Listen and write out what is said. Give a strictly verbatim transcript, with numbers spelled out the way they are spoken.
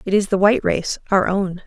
It is the white race, our own.